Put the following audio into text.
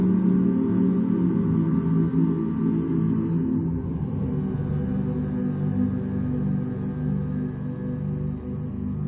(no speech)